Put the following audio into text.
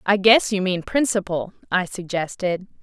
I guess you mean principal, I suggested.